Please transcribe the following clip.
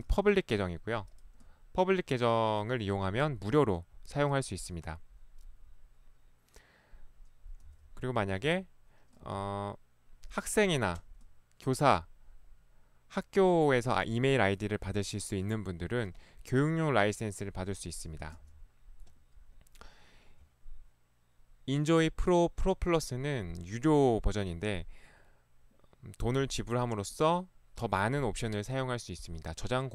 퍼블릭 계정이고요. 퍼블릭 계정을 이용하면 무료로 사용할 수 있습니다. 그리고 만약에 학생이나 교사, 학교에서 이메일 아이디를 받으실 수 있는 분들은 교육용 라이센스를 받을 수 있습니다. 인조이 프로 플러스는 유료 버전인데 돈을 지불함으로써 더 많은 옵션을 사용할 수 있습니다. 저장